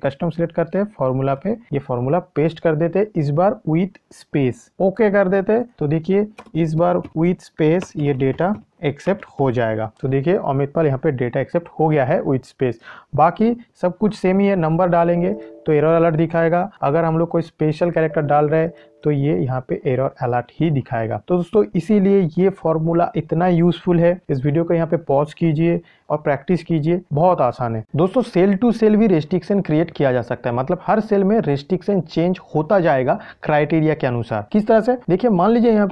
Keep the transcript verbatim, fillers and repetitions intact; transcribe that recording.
Custom select करते हैं, formula पे ये फॉर्मूला पेस्ट कर देते हैं, इस बार विथ स्पेस ओके कर देते हैं। तो देखिए इस बार विथ स्पेस ये डेटा एक्सेप्ट हो जाएगा। तो देखिए अमित पाल यहाँ पे डेटा एक्सेप्ट हो गया है विथ स्पेस। बाकी सब कुछ सेम ही है, नंबर डालेंगे तो एरर अलर्ट दिखाएगा। अगर हम लोग कोई स्पेशल कैरेक्टर डाल रहे हैं तो ये यहाँ पे एरर अलर्ट ही दिखाएगा। तो दोस्तों इसीलिए ये फॉर्मूला इतना यूजफुल है। इस वीडियो को यहाँ पे पॉज कीजिए और प्रैक्टिस कीजिए, बहुत आसान है। दोस्तों सेल टू सेल भी रेस्ट्रिक्शन क्रिएट किया जा सकता है, मतलब हर सेल में रेस्ट्रिक्शन चेंज होता जाएगा क्राइटेरिया के अनुसार। किस तरह से, देखिए मान लीजिए यहाँ